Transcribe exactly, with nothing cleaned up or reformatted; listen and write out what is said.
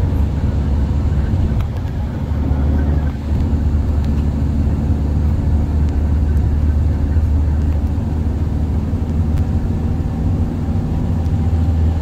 (no speech)